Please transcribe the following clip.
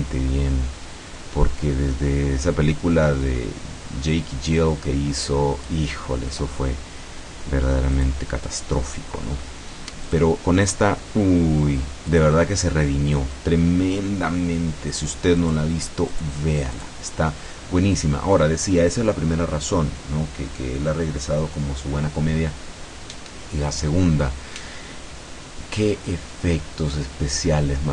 bien, porque desde esa película de Jake y Jill que hizo, híjole, eso fue verdaderamente catastrófico, ¿no? Pero con esta, de verdad que se redimió tremendamente. Si usted no la ha visto, véala, está buenísima. Ahora, decía, esa es la primera razón, ¿no? que él ha regresado como su buena comedia. Y la segunda, qué efectos especiales más